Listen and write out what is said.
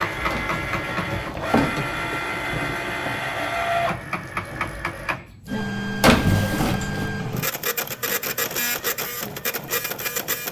(no speech)